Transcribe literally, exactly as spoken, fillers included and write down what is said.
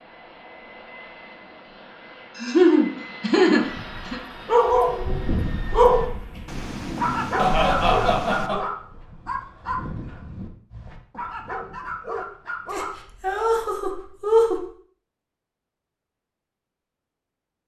(no speech)